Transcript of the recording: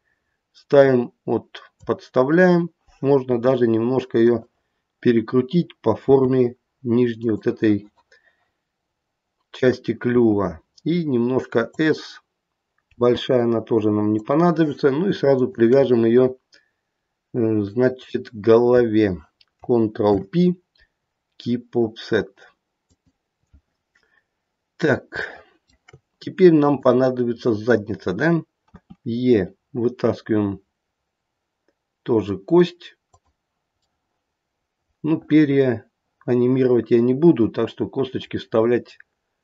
ставим, вот подставляем. Можно даже немножко ее перекрутить по форме нижней вот этой части клюва. И немножко S. Большая она тоже нам не понадобится. Ну и сразу привяжем ее, значит, к голове. Ctrl-P, Keep Offset. Так, теперь нам понадобится задница, да? E. Вытаскиваем тоже кость. Ну, перья анимировать я не буду, так что косточки вставлять